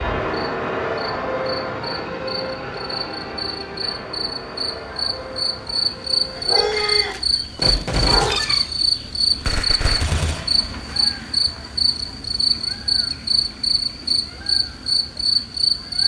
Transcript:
(no speech)